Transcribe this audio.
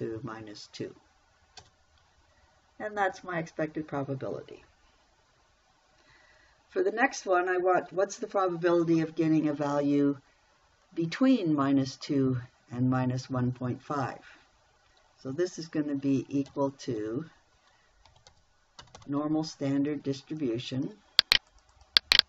to minus 2. And that's my expected probability. For the next one, I want what's the probability of getting a value between minus 2 and minus 1.5. So this is going to be equal to normal standard distribution